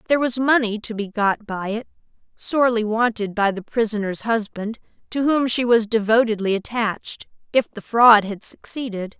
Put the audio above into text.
There was money to be got by it, sorely wanted by the prisoner's husband, to whom she was devotedly attached. If the fraud had succeeded,